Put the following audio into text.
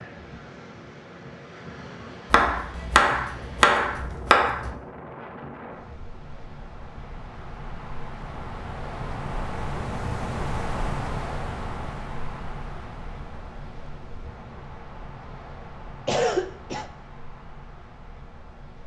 (no speech)